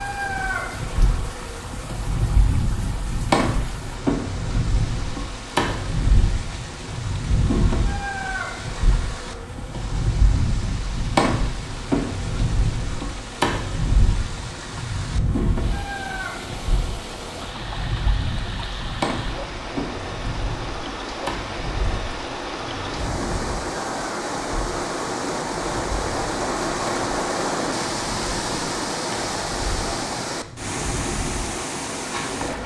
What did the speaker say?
(no speech)